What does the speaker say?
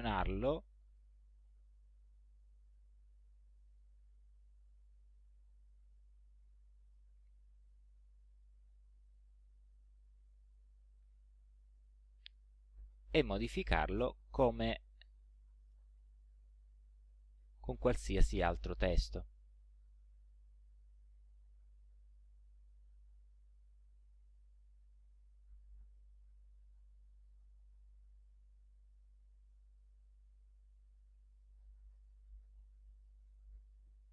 selezionarlo e modificarlo come con qualsiasi altro testo.